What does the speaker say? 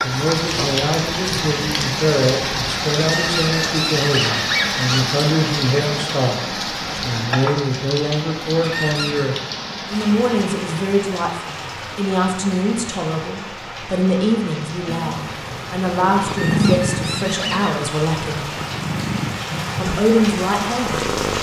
Reais esperamos que corrija. And the thunders you haven't stopped. And no longer pour upon the earth. In the mornings it was very delightful. In the afternoons tolerable. But in the evenings we lagged. And the laughter and zest of fresh hours were lacking. On Odin's right hand